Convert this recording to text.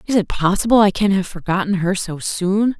Is it possible I can have forgotten her so soon?